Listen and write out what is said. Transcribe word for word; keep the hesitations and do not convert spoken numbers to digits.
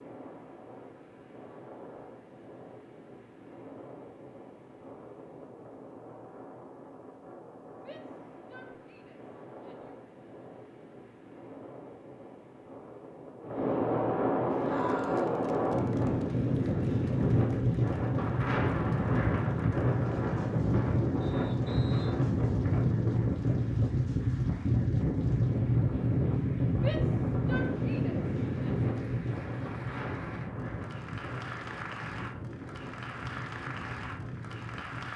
(no speech)